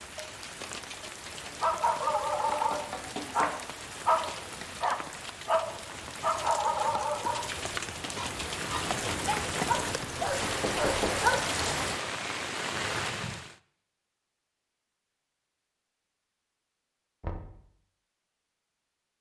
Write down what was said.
(no speech)